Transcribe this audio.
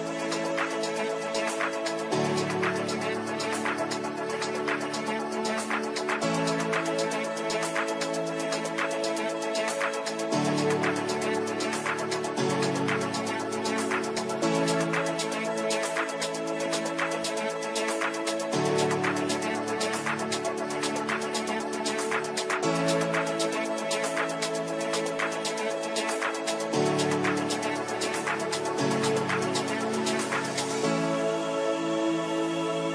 (no speech)